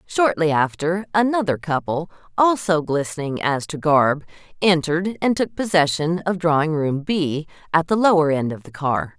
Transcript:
Shortly after, another couple, also glistening as to garb, entered and took possession of drawing room B at the lower end of the car.